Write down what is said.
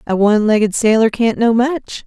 A one-legged sailor can't know much.